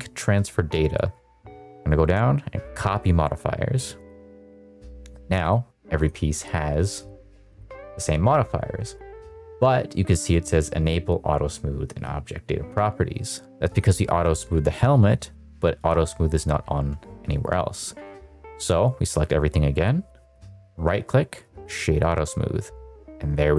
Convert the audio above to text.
quick transfer data. I'm gonna go down and copy modifiers. Now, every piece has the same modifiers, but you can see it says enable auto smooth in object data properties. That's because we auto smooth the helmet, but auto smooth is not on anywhere else. So we select everything again, right click, shade auto smooth, and there we go.